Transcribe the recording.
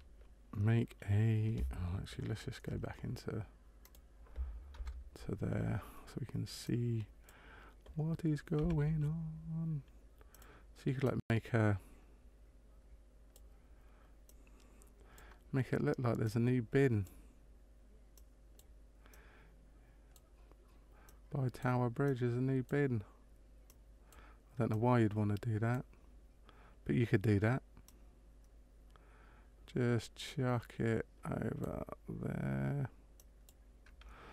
make a, actually let's just go back into there so we can see what is going on. So you could like make it look like there's a new bin by Tower Bridge. There's a new bin. I don't know why you'd want to do that, but you could do that. Just chuck it over there.